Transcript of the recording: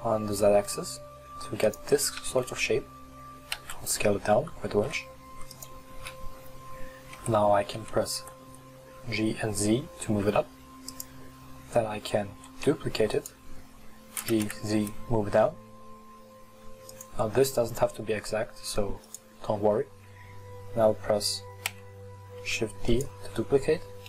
on the z-axis. So we get this sort of shape. I'll scale it down quite a bunch. Now I can press G and Z to move it up. Then I can duplicate it. G, Z, move it down. Now this doesn't have to be exact, so don't worry. Now press Shift D to duplicate.